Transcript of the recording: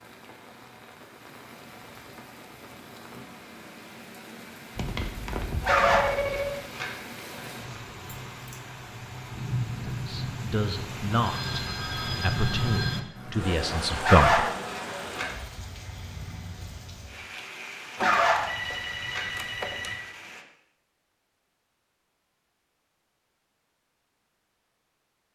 Does not appertain to the essence of God.